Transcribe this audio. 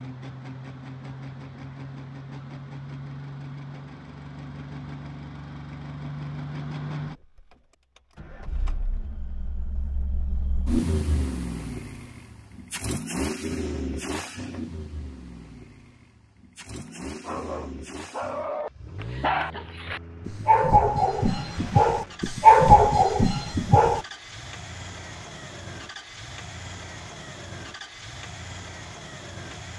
(no speech)